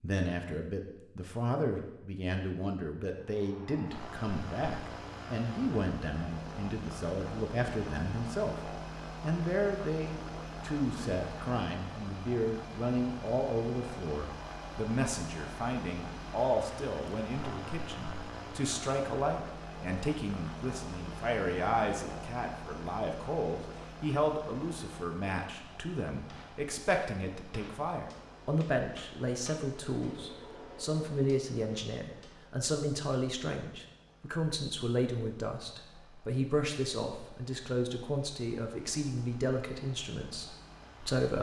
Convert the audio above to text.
Then after a bit, the father began to wonder that they didn't come back, and he went down into the cellar to look after them himself. And there they too sat crying, and the beer running all over the floor. The messenger, finding all still, went into the kitchen to strike a light, and taking the glistening fiery eyes of the cat for live coals, he held a lucifer match to them, expecting it to take fire. On the bench lay several tools, some familiar to the engineer, and some entirely strange. The contents were laden with dust, but he brushed this off and disclosed a quantity of exceedingly delicate instruments. Tova,